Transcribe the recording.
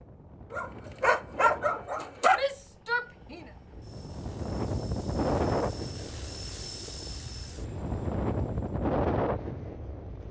Mr. Peanut.